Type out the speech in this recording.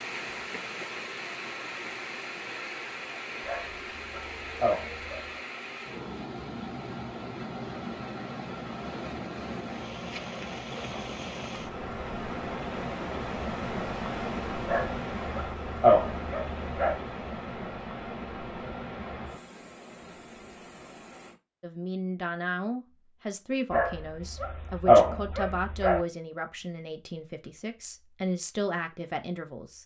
Oh. Oh. Of Mindanao has 3 volcanoes, of which Cotabato was in eruption in 1856 and is still active at intervals.